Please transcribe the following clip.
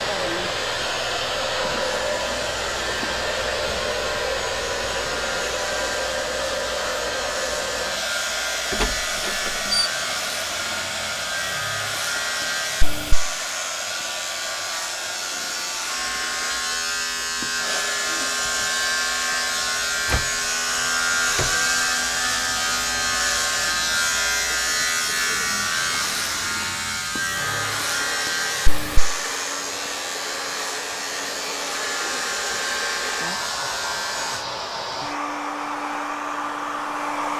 (no speech)